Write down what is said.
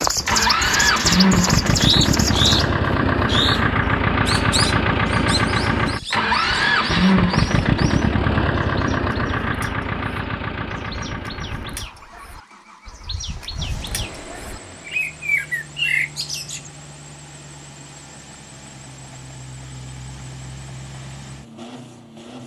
(no speech)